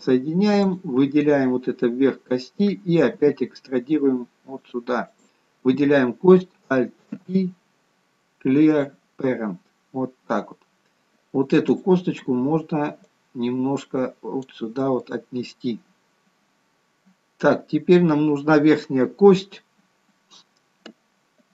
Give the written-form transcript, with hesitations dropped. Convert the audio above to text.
Соединяем, выделяем вот это вверх кости и опять экстрадируем вот сюда. Выделяем кость, Alt-I, Clear Parent. Вот так вот. Вот эту косточку можно немножко вот сюда вот отнести. Так, теперь нам нужна верхняя кость.